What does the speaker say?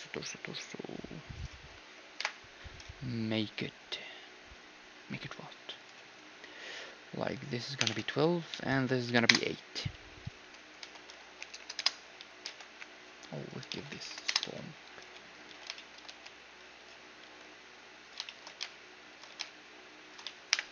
Torso. Make it what? Like this is gonna be 12 and this is gonna be 8. Oh, we'll give this spawn.